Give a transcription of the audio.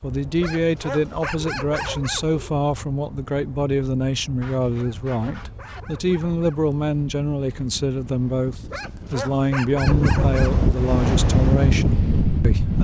For they deviated in opposite directions so far from what the great body of the nation regarded as right, that even Liberal men generally considered them both as lying beyond the pale of the largest toleration.